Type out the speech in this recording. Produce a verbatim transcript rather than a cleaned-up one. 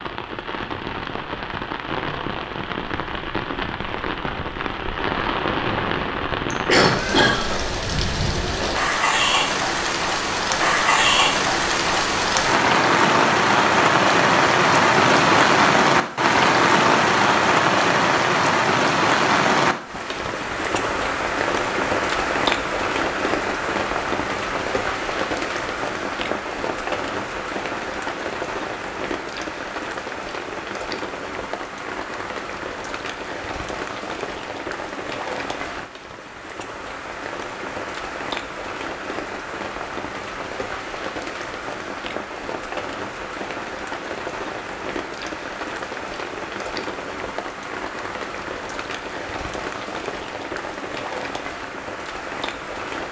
(no speech)